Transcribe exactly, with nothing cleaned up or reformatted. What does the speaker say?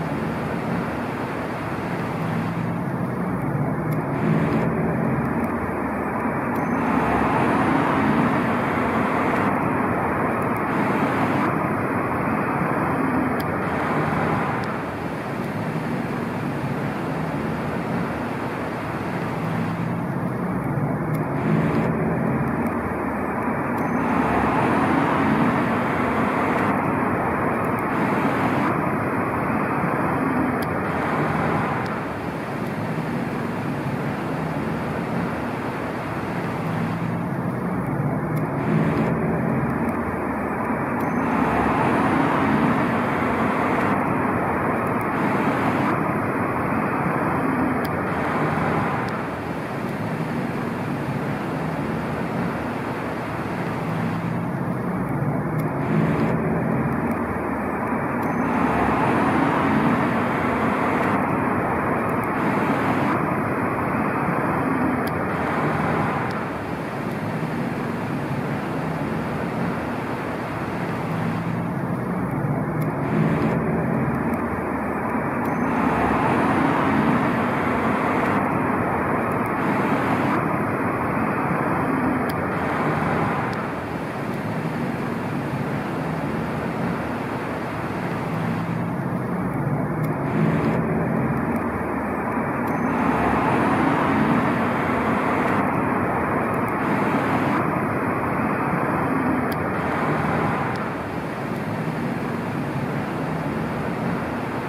(no speech)